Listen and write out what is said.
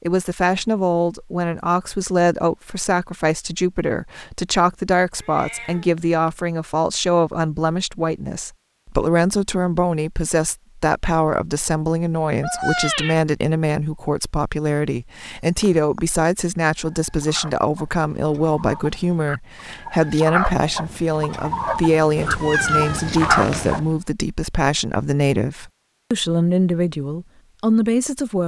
It was the fashion of old, when an ox was led out for sacrifice to Jupiter, to chalk the dark spots and give the offering a false show of unblemished whiteness. But Lorenzo Tornabuoni possessed that power of dissembling annoyance which is demanded in a man who courts popularity, and Tito, besides his natural disposition to overcome ill will by good humor, had the unimpassioned feeling of the alien towards names and details that moved the deepest passion of the native. Social and individual, on the basis of work